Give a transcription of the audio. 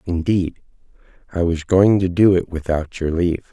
Indeed, I was going to do it without your leave.